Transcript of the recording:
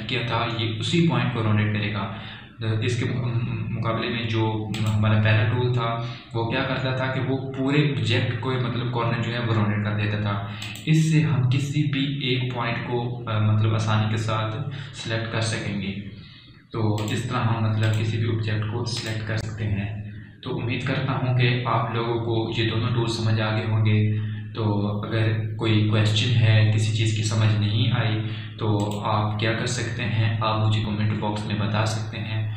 किया था ये उसी पॉइंट को राउंडेड करेगा। इसके मुकाबले में जो हमारा पहला टूल था वो क्या करता था कि वो पूरे ऑब्जेक्ट को मतलब कॉर्नर जो है वो राउंडेड कर देता था। इससे हम किसी भी एक पॉइंट को मतलब आसानी के साथ सिलेक्ट कर सकेंगे। तो इस तरह हम मतलब किसी भी ऑब्जेक्ट को सिलेक्ट कर सकते हैं। तो उम्मीद करता हूँ कि आप लोगों को ये दोनों टूल समझ आ गए होंगे। तो अगर कोई क्वेश्चन है, किसी चीज़ की समझ नहीं आई तो आप क्या कर सकते हैं, आप मुझे कमेंट बॉक्स में बता सकते हैं।